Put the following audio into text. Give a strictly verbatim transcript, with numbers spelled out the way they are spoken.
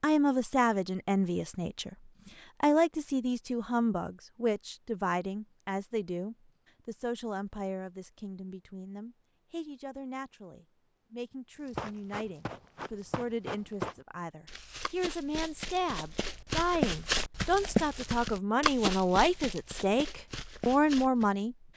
I am of a savage and envious nature. I like to see these two humbugs, which, dividing, as they do, the social empire of this kingdom between them, hate each other naturally, making truce and uniting for the sordid interests of either. Here is a man stabbed, dying. Don't stop to talk of money when a life is at stake. More and more money,